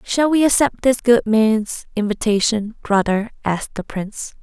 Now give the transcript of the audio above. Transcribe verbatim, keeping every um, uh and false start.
"Shall we accept this good man's invitation, brother?" asked the prince.